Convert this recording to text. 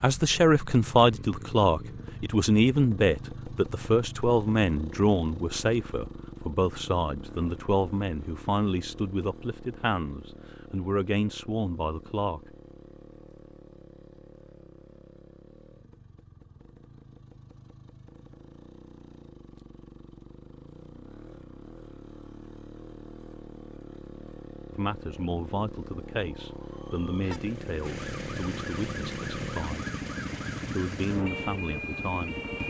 As the sheriff confided to the clerk, it was an even bet that the first 12 men drawn were safer for both sides than the 12 men who finally stood with uplifted hands and were again sworn by the clerk. Matters more vital to the case than the mere details to which the witness testified, who had been in the family at the time.